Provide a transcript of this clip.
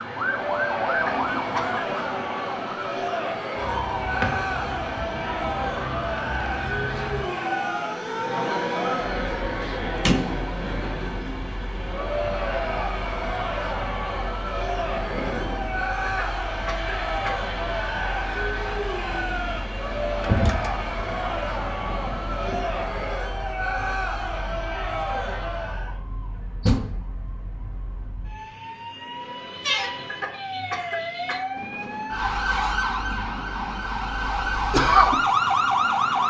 (no speech)